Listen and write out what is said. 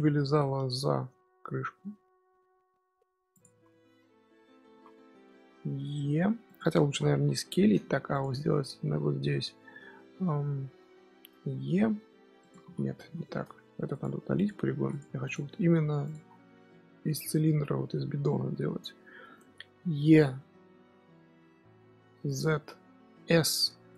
вылезала за крышку. Хотя лучше, наверное, не скелить так, а вот сделать именно вот здесь. Нет, не так. Этот надо удалить полигон. Я хочу вот именно из цилиндра, вот из бидона делать. Z, S,